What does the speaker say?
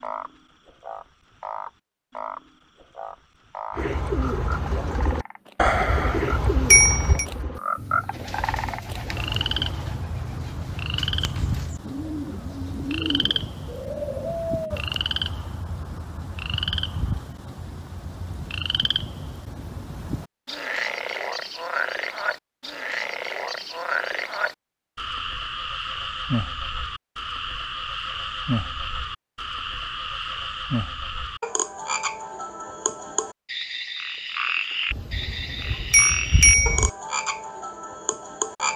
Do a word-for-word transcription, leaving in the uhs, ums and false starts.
Nih. Nih. Nih.